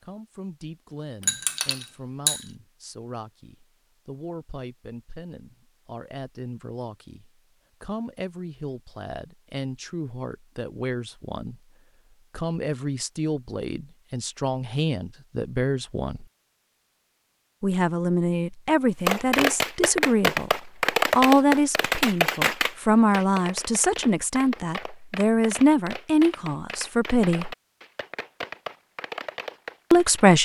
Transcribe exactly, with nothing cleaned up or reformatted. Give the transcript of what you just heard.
come from deep glen and from mountain so rocky. The warpipe and pennon are at Inverlochie. Come every hill plaid and true heart that wears one. Come every steel blade and strong hand that bears one. We have eliminated everything that is disagreeable, all that is painful from our lives to such an extent that there is never any cause for pity. Expression